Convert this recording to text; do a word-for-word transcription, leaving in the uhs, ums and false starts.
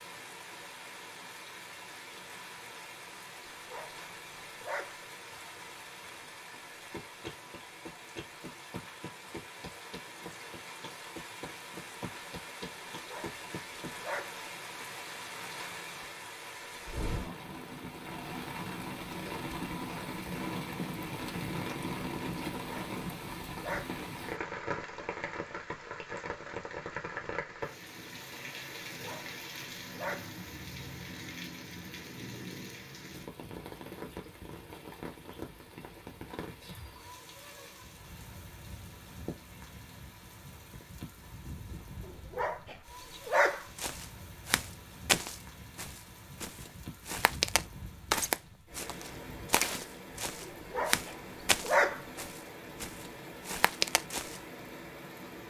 (no speech)